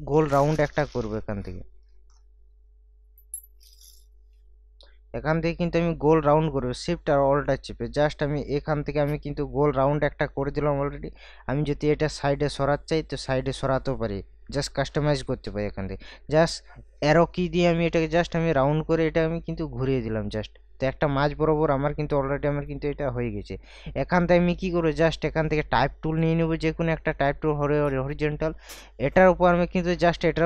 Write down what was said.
গোল round একটা করব এখান থেকে কিন্তু আমি গোল রাউন্ড করব শিফট আর অল্টার চেপে জাস্ট আমি এখান থেকে আমি কিন্তু গোল রাউন্ড একটা করে দিলাম অলরেডি। আমি যদি এটা সাইডে সরাতে চাই তো সাইডে সরাতেও পারি, জাস্ট কাস্টমাইজ করতে পারি এখান থেকে। জাস্ট অ্যারো কি দিয়ে আমি এটাকে জাস্ট আমি রাউন্ড করে এটা আমি কিন্তু ঘুরিয়ে দিলাম জাস্ট। তো একটা মাঝ বরাবর আমার কিন্তু অলরেডি আমার কিন্তু এটা হয়ে গেছে। এখান থেকে আমি কী করবো জাস্ট এখান থেকে টাইপ টুল নিয়ে নেবো, যে কোনো একটা টাইপ টুল হরিজন্টাল, এটার উপর আমি কিন্তু জাস্ট এটার